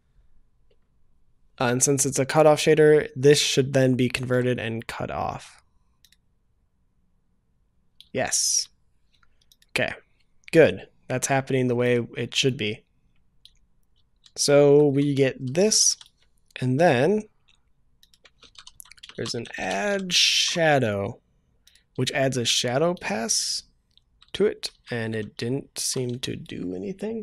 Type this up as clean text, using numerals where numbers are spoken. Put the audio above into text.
And since it's a cutoff shader, this should then be converted and cut off. Yes. Okay, good. That's happening the way it should be. So we get this, and then there's an add shadow, which adds a shadow pass to it, and it didn't seem to do anything.